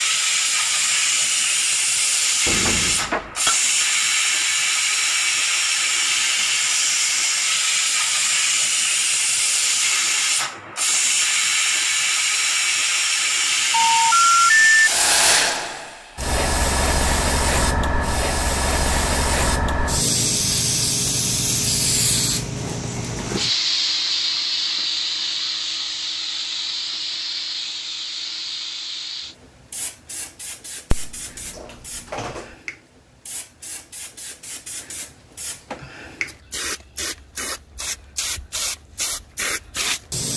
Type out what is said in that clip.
(no speech)